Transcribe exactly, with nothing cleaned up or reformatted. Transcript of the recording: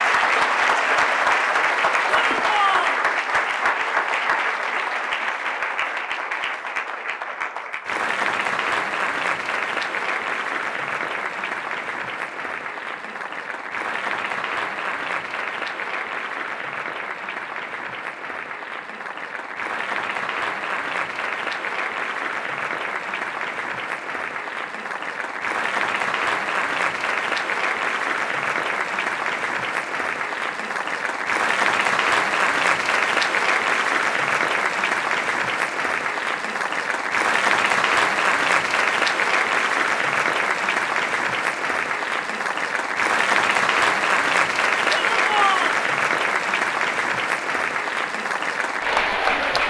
(no speech)